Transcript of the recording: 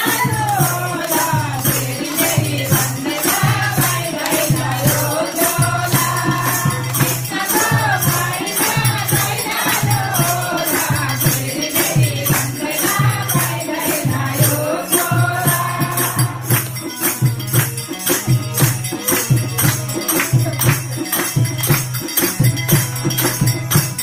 (no speech)